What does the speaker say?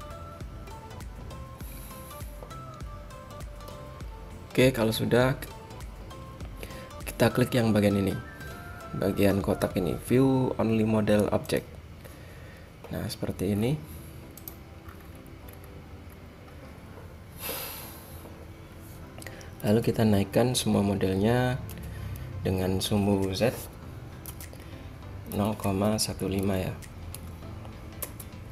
Oke, kalau sudah, kita klik yang bagian ini, bagian kotak ini, view only model object. Nah, seperti ini. Lalu kita naikkan semua modelnya dengan sumbu Z 0,15 ya.